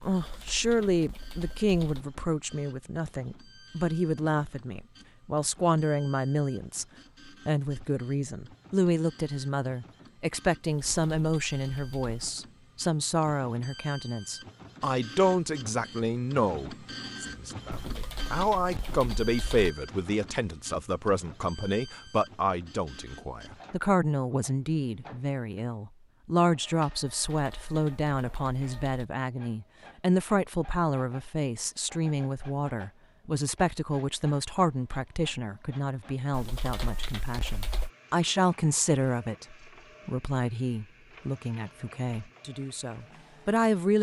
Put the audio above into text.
Oh, surely the king would reproach me with nothing, but he would laugh at me while squandering my millions, and with good reason. Louis looked at his mother, expecting some emotion in her voice, some sorrow in her countenance. I don't exactly know, said Mr. Bounderby, how I come to be favoured with the attendance of the present company, but I don't inquire. The cardinal was indeed very ill. Large drops of sweat flowed down upon his bed of agony, and the frightful pallor of a face streaming with water was a spectacle which the most hardened practitioner could not have beheld without much compassion. I shall consider of it, replied he, looking at Fouquet. To do so. But I have really